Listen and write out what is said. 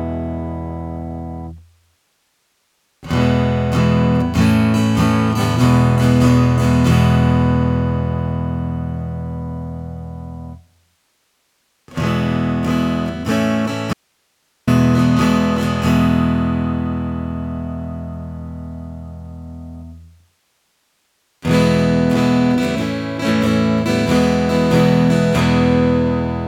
(no speech)